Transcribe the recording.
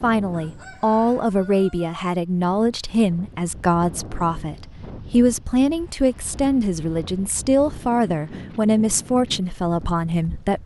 Finally, all of Arabia had acknowledged him as God's prophet. He was planning to extend his religion still farther when a misfortune fell upon him that